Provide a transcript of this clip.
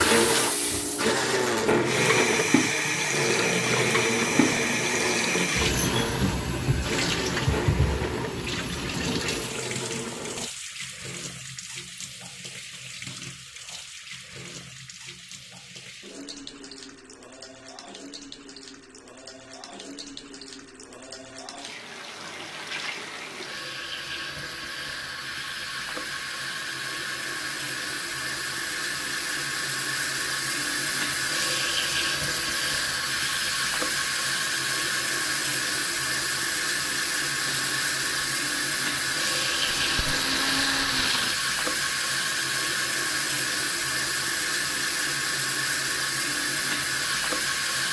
(no speech)